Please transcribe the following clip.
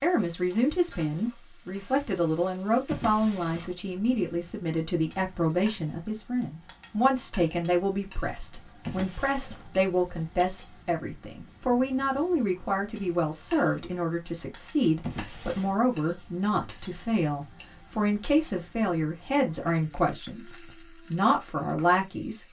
Aramis resumed his pen, reflected a little, and wrote the following lines, which he immediately submitted to the approbation of his friends. Once taken, they will be pressed. When pressed, they will confess everything. For we not only require to be well served in order to succeed, but moreover not to fail. For in case of failure, heads are in question, not for our lackeys,